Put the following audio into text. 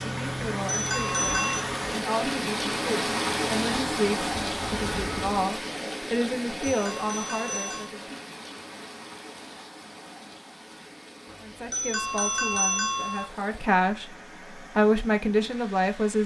And when he sleeps, if he sleeps at all, it is in the field on the hard earth that the and such gives fault to one that hath hard cash. I wish my condition of life was as